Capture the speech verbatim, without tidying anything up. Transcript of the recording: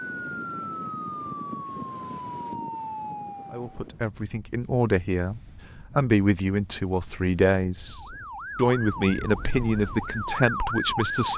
I will put everything in order here and be with you in two or three days. Join with me in opinion of the contempt which Mister